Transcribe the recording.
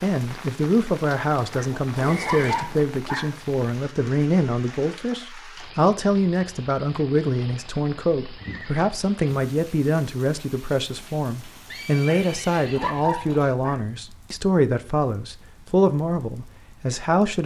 And if the roof of our house doesn't come downstairs to play with the kitchen floor and let the rain in on the goldfish, I'll tell you next about Uncle Wiggily and his torn coat. Perhaps something might yet be done to rescue the precious form, and lay it aside with all futile honors. The story that follows, full of marvel, as how should